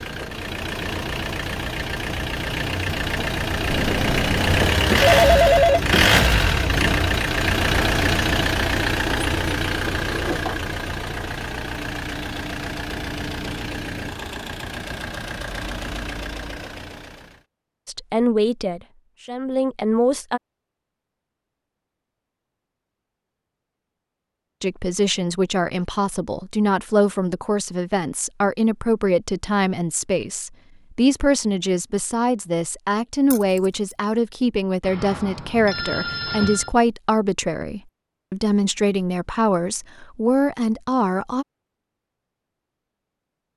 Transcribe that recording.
And waited, trembling and most positions which are impossible, do not flow from the course of events, are inappropriate to time and space. These personages, besides this, act in a way which is out of keeping with their definite character and is quite arbitrary. Demonstrating their powers, were and are